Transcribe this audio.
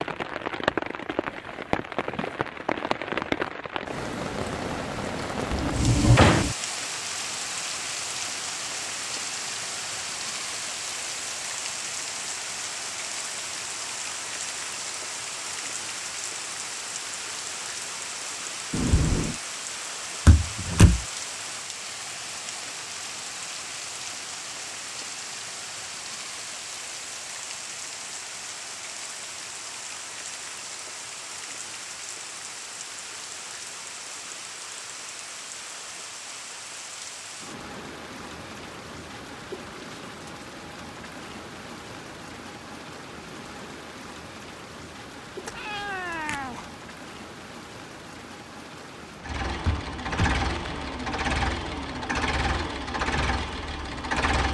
(no speech)